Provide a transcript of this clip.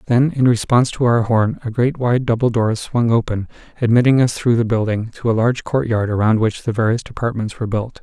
Then, in response to our horn, a great wide double door swung open, admitting us through the building to a large courtyard around which the various departments were built.